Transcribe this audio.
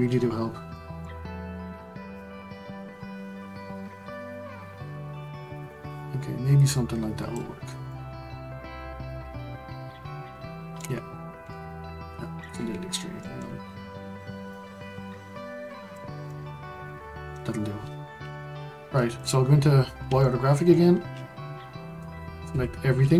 really do help. Okay, maybe something like that will work. Yeah. It's a little extreme. That'll do. Right, so I'm going to wire the graphic again. Select everything.